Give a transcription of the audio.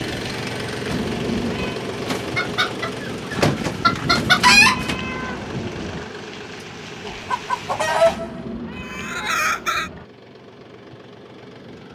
(no speech)